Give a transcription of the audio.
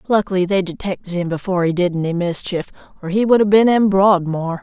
Luckily they detected him before he did any mischief, or he would have been in Broadmoor.